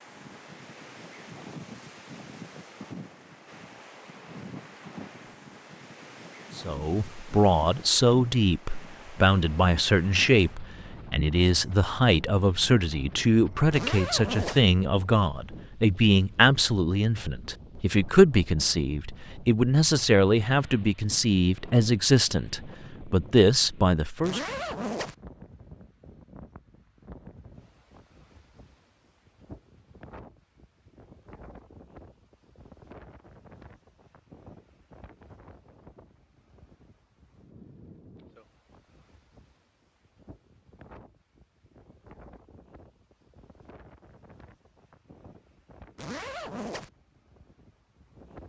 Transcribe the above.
So broad, so deep, bounded by a certain shape, and it is the height of absurdity to predicate such a thing of God, a being absolutely infinite. If it could be conceived, it would necessarily have to be conceived as existent, but this by the first...